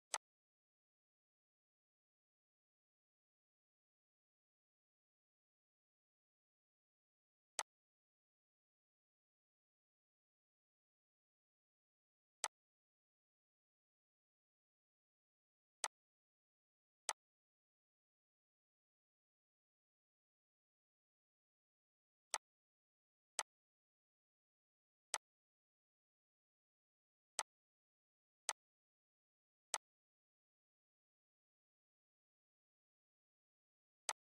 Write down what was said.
(no speech)